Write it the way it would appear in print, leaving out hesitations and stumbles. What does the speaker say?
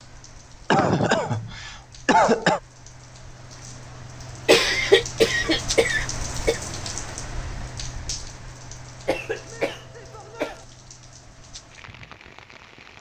(no speech)